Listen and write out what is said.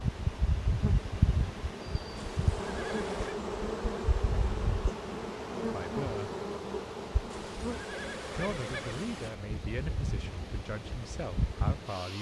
John, as a leader, may be in a position to judge himself how far the